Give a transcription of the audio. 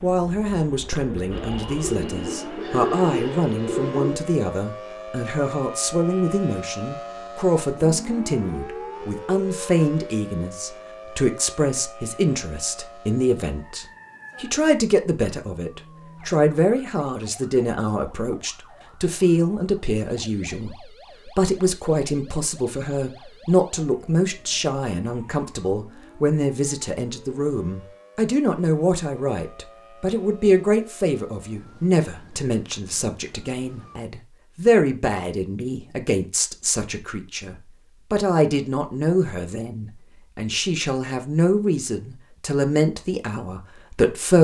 While her hand was trembling under these letters, her eye running from one to the other, and her heart swelling with emotion, Crawford thus continued, with unfeigned eagerness, to express his interest in the event. He tried to get the better of it, tried very hard as the dinner hour approached, to feel and appear as usual, but it was quite impossible for her not to look most shy and uncomfortable when their visitor entered the room. "I do not know what I write, but it would be a great favour of you never to mention the subject again. Very bad in me against such a creature, but I did not know her then, and she shall have no reason to lament the hour that